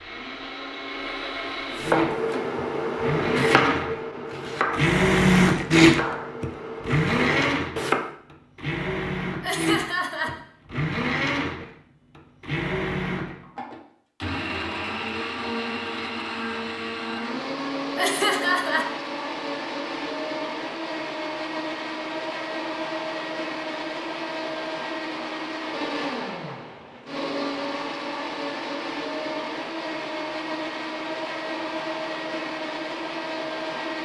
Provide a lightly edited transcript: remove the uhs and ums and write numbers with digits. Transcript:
(no speech)